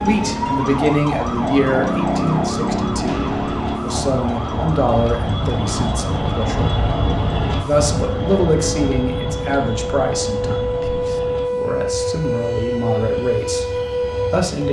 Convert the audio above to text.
Wheat in the beginning of the year 1862 was selling at $1.30 per bushel, thus but little exceeding its average price in time of peace, or at similarly moderate rates, thus indicating